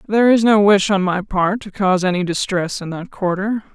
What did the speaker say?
There is no wish on my part to cause any distress in that quarter.